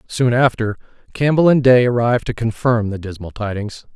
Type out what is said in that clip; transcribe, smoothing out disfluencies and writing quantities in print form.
Soon after, Campbell and Day arrived to confirm the dismal tidings.